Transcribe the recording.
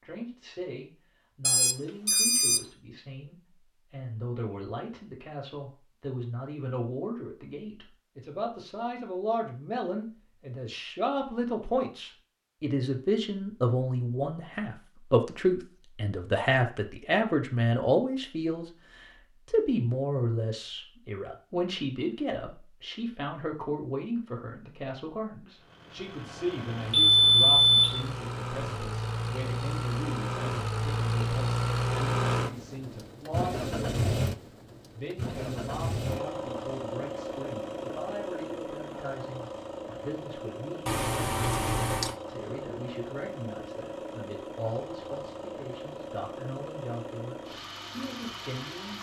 Strange to say, not a living creature was to be seen, and though there were lights in the castle, there was not even a warder at the gate. It's about the size of a large melon and has sharp little points. It is a vision of only 1/2 of the truth, and of the half that the average man always feels to be more or less irrelevant. When she did get up, she found her court waiting for her in the castle gardens. She could see the magnificent blossoms into the precipice where the kangaroos and the seemed to fly away. Then came the mouth before the bright spring. If I ever did advertising, business with me, theory that we should recognize that amid all his falsifications, Dr. Nolan Johnson, he was a genuine